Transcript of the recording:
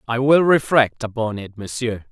I will reflect upon it, monsieur.